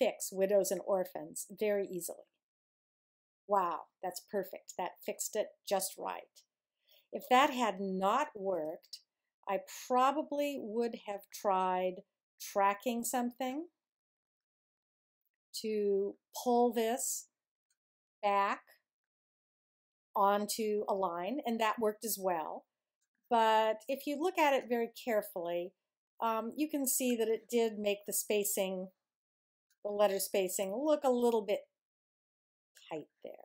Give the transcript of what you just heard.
fix widows and orphans very easily. Wow, that's perfect. That fixed it just right. If that had not worked, I probably would have tried tracking something to pull this back onto a line, and that worked as well. But if you look at it very carefully, you can see that it did make the spacing, the letter spacing, look a little bit tight there.